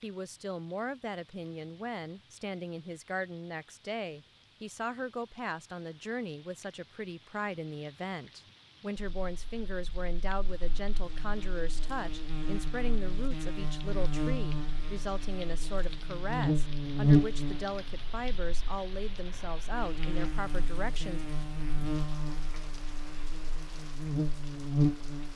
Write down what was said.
He was still more of that opinion when, standing in his garden next day, he saw her go past on the journey with such a pretty pride in the event. Winterbourne's fingers were endowed with a gentle conjurer's touch in spreading the roots of each little tree, resulting in a sort of caress, under which the delicate fibers all laid themselves out in their proper directions.